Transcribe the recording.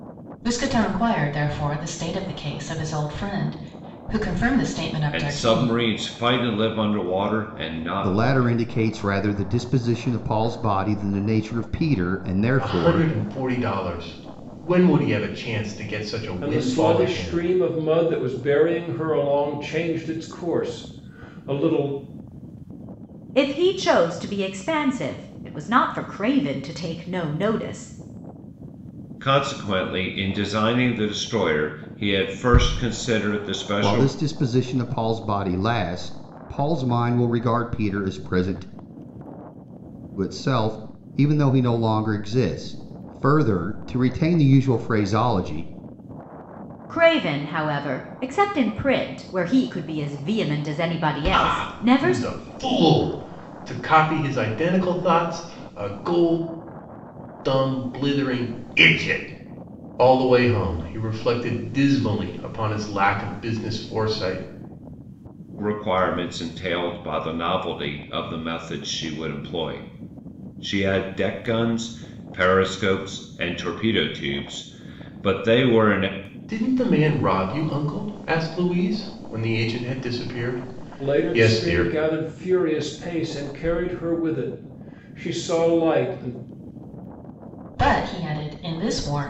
Mousqueton inquired, therefore, the state of the case of his old friend, who confirmed the statement of D'Artagnan. And submarines fight and live underwater and not... The latter indicates rather the disposition of Paul's body than the nature of Peter, and therefore... $140. When would he have a chance to get such a windfall? And the sluggish stream of mud that was burying her along changed its course. A little... If he chose to be expansive, it was not for Craven to take no notice. Consequently, in designing the destroyer, he had first considered the special... While this disposition of Paul's body lasts, Paul's mind will regard Peter as present to itself, even though he no longer exists. Further, to retain the usual phraseology... Craven, however, except in print, where he could be as vehement as anybody else, never... He's a fool! To copy his identical thoughts, a dumb, blithering idiot. All the way home, he reflected dismally upon his lack of business foresight. Requirements entailed by the novelty of the methods she would employ. She had deck guns, periscopes, and torpedo tubes, but they were in... Didn't the man rob you, Uncle? Asked Louise, when the agent had disappeared. Later, yes, the stream gathered furious pace and carried her with it. She saw light and... But, he added, in this war,